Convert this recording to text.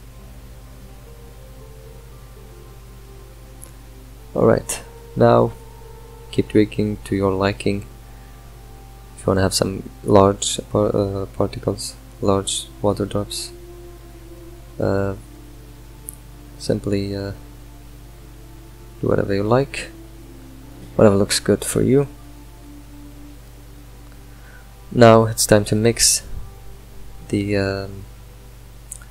Alright, now keep tweaking to your liking. If you want to have some large particles, large water drops, simply do whatever you like, whatever looks good for you. Now it's time to mix the